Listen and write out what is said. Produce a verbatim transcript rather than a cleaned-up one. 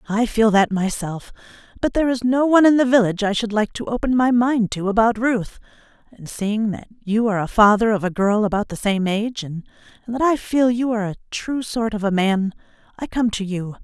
I feel that myself, but there is no one in the village I should like to open my mind to about Ruth, and seeing that you are a father of a girl about the same age, and, and that I feel you are a true sort of a man, I come to you,